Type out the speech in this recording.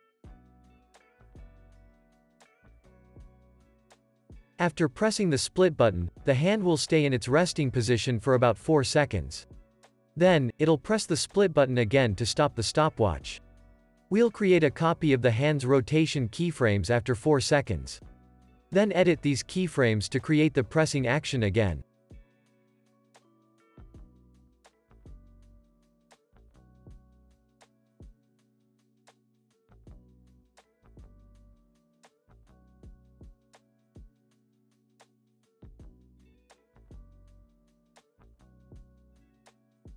After pressing the split button, the hand will stay in its resting position for about 4 seconds. Then, it'll press the split button again to stop the stopwatch. We'll create a copy of the hand's rotation keyframes after 4 seconds. Then edit these keyframes to create the pressing action again.